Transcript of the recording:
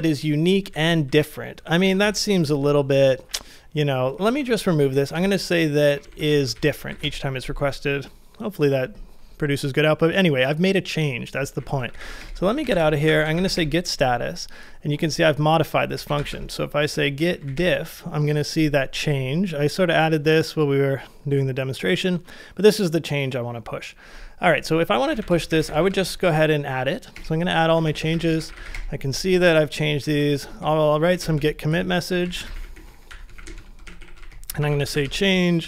is unique and different. I mean, that seems a little bit, you know, let me just remove this. I'm going to say that is different each time it's requested. Hopefully that produces good output. Anyway, I've made a change. That's the point. So let me get out of here. I'm going to say get status, and you can see I've modified this function. So if I say get diff, I'm going to see that change. I sort of added this while we were doing the demonstration, but this is the change I want to push. All right, so if I wanted to push this, I would just go ahead and add it. So I'm going to add all my changes. I can see that I've changed these. I'll write some get commit message, and I'm going to say change